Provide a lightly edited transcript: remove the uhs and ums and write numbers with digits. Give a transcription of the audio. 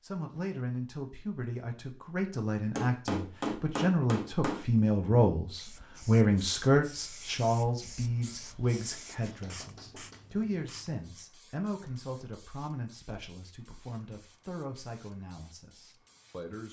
Somewhat later and until puberty, I took great delight in acting, but generally took female roles, wearing skirts, shawls, beads, wigs, headdresses. 2 years since, MO consulted a prominent specialist who performed a thorough psychoanalysis.